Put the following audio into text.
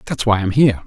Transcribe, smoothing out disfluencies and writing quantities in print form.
That's why I'm here.